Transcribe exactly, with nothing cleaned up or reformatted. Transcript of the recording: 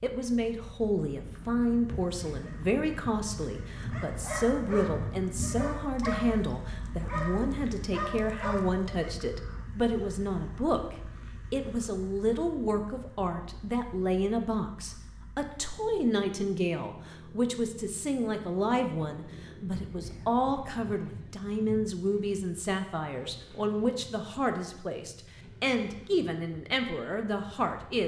It was made wholly of fine porcelain, very costly, but so brittle and so hard to handle that one had to take care how one touched it. But it was not a book. It was a little work of art that lay in a box, a toy nightingale, which was to sing like a live one, but it was all covered with diamonds, rubies, and sapphires, on which the heart is placed. And even in an emperor, the heart is